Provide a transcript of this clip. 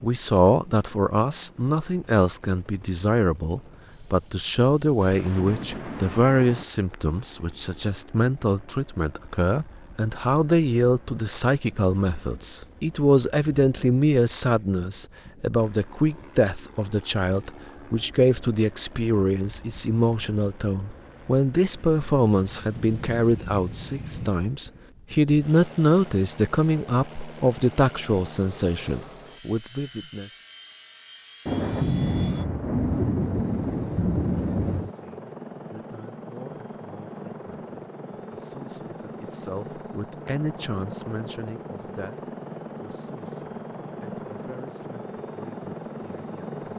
We saw that for us nothing else can be desirable but to show the way in which the various symptoms which suggest mental treatment occur and how they yield to the psychical methods. It was evidently mere sadness about the quick death of the child which gave to the experience its emotional tone. When this performance had been carried out 6 times, he did not notice the coming up of the tactual sensation with vividness. Associated itself with any chance mentioning of death or suicide, and to a very slight degree with the idea of